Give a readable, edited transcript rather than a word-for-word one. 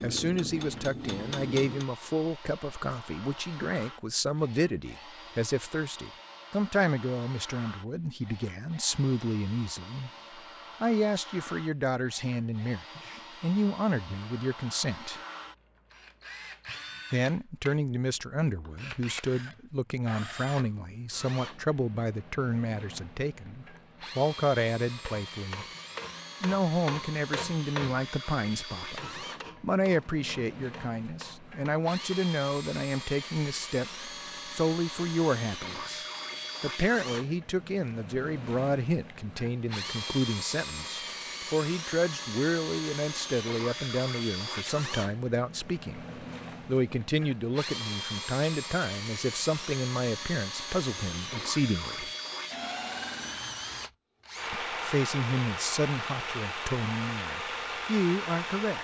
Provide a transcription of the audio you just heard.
As soon as he was tucked in, I gave him a full cup of coffee, which he drank with some avidity, as if thirsty. "Some time ago, Mr. Underwood," he began, smoothly and easily, "I asked you for your daughter's hand in marriage, and you honored me with your consent." Then, turning to Mr. Underwood, who stood looking on frowningly, somewhat troubled by the turn matters had taken, Walcott added, playfully, "No home can ever seem to me like the Pines, Papa. But I appreciate your kindness, and I want you to know that I am taking this step solely for your happiness." Apparently he took in the very broad hint contained in the concluding sentence, for he trudged wearily and unsteadily up and down the room for some time without speaking, though he continued to look at me from time to time as if something in my appearance puzzled him exceedingly. Facing him with sudden hauteur of tone and manner, "You are correct,